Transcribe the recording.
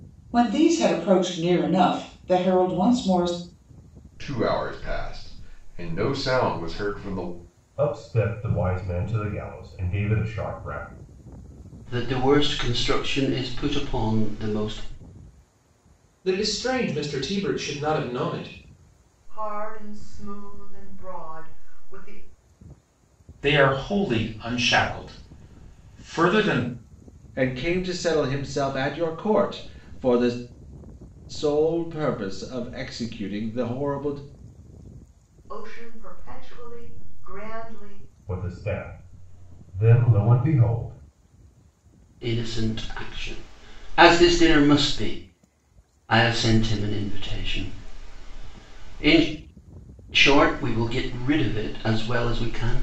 When these had approached near enough, the herald once more... 2 hours passed, and no sound was heard from the... Up stepped the wise man to the gallows, and gave it a sharp rap. That the worst construction is put upon the most... That it is strange Mr. Tibert should not have known it. Hard and smooth and broad, with the... They are wholly unshackled. Further than... And came to settle himself at your court, for the sole purpose of executing the horrible... Ocean perpetually, grandly... With a staff. Then, lo and behold... Innocent action. As this dinner must be, I have sent him an invitation. In short, we will get rid of it as well as we can.